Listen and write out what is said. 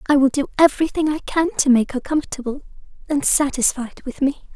I will do everything I can to make her comfortable and satisfied with me.